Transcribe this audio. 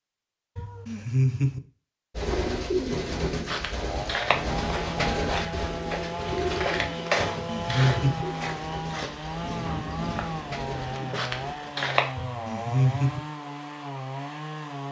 (no speech)